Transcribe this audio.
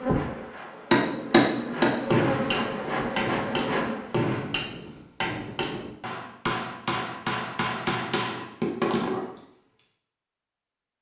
(no speech)